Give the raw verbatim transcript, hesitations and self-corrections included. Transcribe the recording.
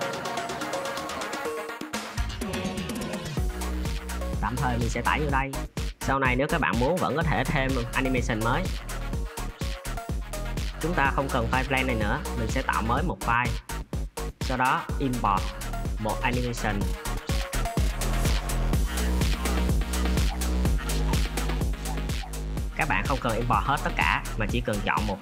Tạm thời mình sẽ tải vô đây. Sau này nếu các bạn muốn vẫn có thể thêm animation mới. Chúng ta không cần file plan này nữa, mình sẽ tạo mới một file. Sau đó import một animation. Các bạn không cần import hết tất cả mà chỉ cần chọn một